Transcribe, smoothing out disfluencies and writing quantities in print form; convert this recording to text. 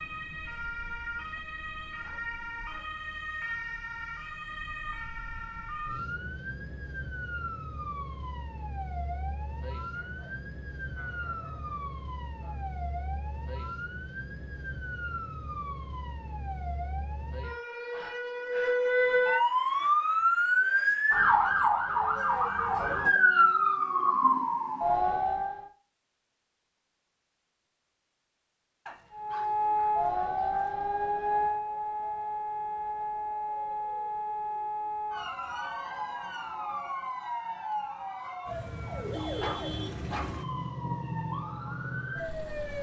Hey, hey, hey.